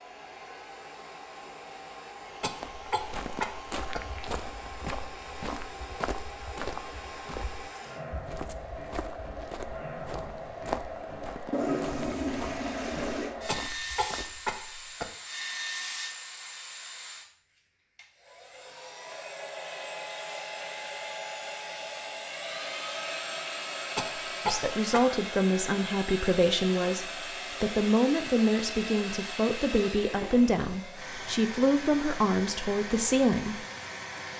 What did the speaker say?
That resulted from this unhappy privation was that the moment the nurse began to float the baby up and down, she flew from her arms toward the ceiling.